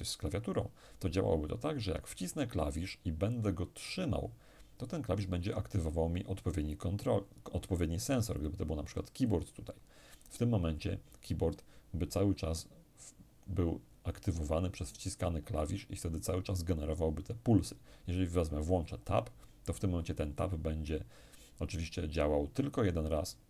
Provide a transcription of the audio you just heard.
z klawiaturą, to działałoby to tak, że jak wcisnę klawisz i będę go trzymał, to ten klawisz będzie aktywował mi odpowiedni sensor, gdyby to był na przykład keyboard tutaj. W tym momencie keyboard by cały czas był aktywowany przez wciskany klawisz i wtedy cały czas generowałby te pulsy. Jeżeli wezmę, włączę tab, to w tym momencie ten tab będzie oczywiście działał tylko jeden raz,